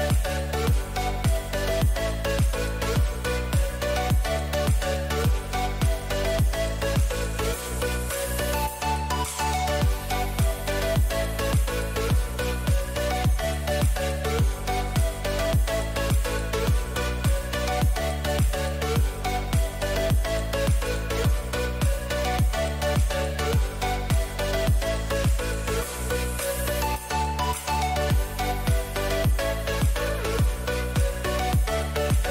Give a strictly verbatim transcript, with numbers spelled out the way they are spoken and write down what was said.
(no speech)